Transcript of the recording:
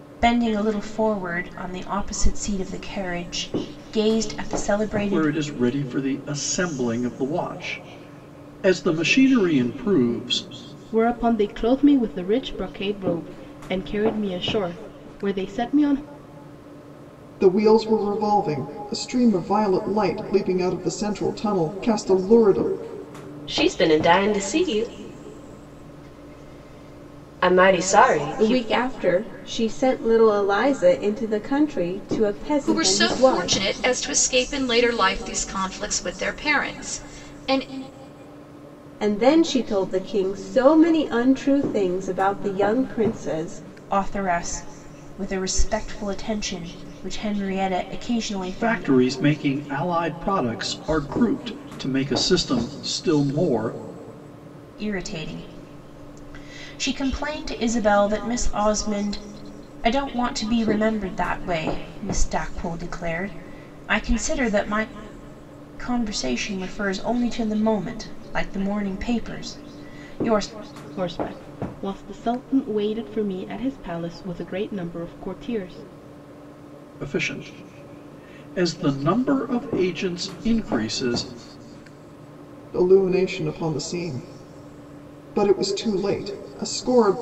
bending a little forward on the opposite seat of the carriage, gazed at the celebrated... where it is ready for the assembling of the watch. As the machinery improves... Whereupon they clothed me with the rich brocade robe, and carried me ashore, where they set me on... The wheels were revolving. A stream of violet light leaping out of the central tunnel cast a lurid... She's been dying to see you. I'm mighty sorry. The week after, she sent little Eliza into the country to a peasant who were so fortunate as to escape in later life these conflicts with their parents. And then she told the king so many untrue things about the young princess. Authoress, with a respectful attention which Henrietta occasionally found. Factories making allied products are grouped to make a system still more irritating. She complained to Isabel that Miss Osmond... I don't want to be remembered that way, Miss Stackpole declared. I consider that my conversation refers only to the moment, like the morning papers. Horseback, whilst the Sultan waited for me at his palace with a great number of courtiers. Efficient. As the number of agents increases... Illumination upon the scene. But it was too late. A score of